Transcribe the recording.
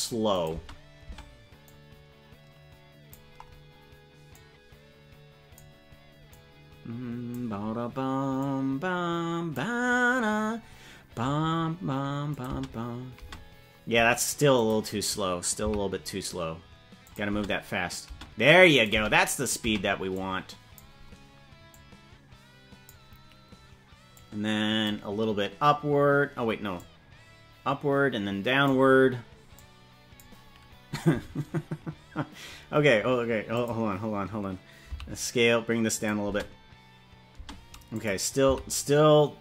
slow. Yeah, that's still a little too slow. Still a little bit too slow. Gotta move that fast. There you go. That's the speed that we want. And then a little bit upward. Oh, wait, no. Upward and then downward. Okay, okay. Oh, hold on. Scale, bring this down a little bit. Okay, still